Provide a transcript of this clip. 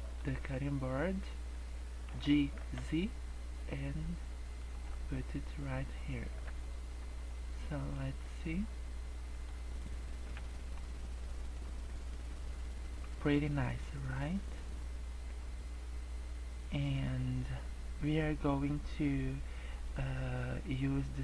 the cutting board, GZ, and put it right here. So let's see. Pretty nice, right? And we are going to use the